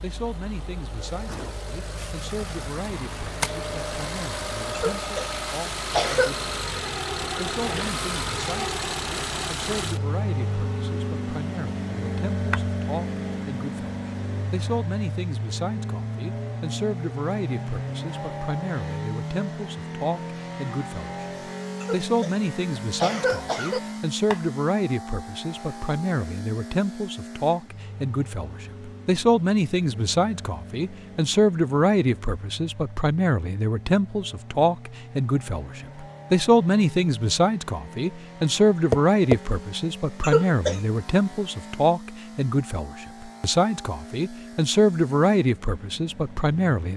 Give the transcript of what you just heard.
They sold many things besides that plate, and served a variety of purposes that primarily were essential, They sold many things besides that plate, and served a variety of purposes, but primarily were temples of talk and good fellowship. They sold many things besides coffee, and served a variety of purposes, but primarily they were temples of talk and good fellowship. They sold many things besides coffee, and served a variety of purposes, but primarily they were temples of talk and good fellowship. They sold many things besides coffee, and served a variety of purposes, but primarily they were temples of talk and good fellowship. They sold many things besides coffee, and served a variety of purposes, but primarily they were temples of talk and good fellowship. Besides coffee, and served a variety of purposes, but primarily